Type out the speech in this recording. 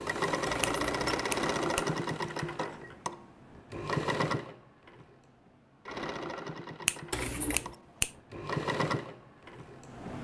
(no speech)